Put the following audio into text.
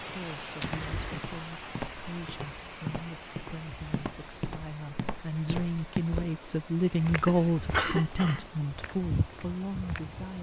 source of life afford, Asia's pride when days expire, And drink in wakes of living gold Contentment full for long desire.